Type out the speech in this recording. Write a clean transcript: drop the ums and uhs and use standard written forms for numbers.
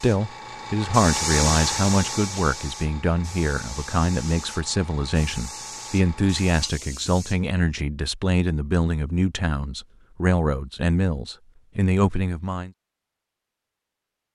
Still, it is hard to realize how much good work is being done here of a kind that makes for civilization. The enthusiastic, exulting energy displayed in the building of new towns, railroads, and mills, in the opening of mines,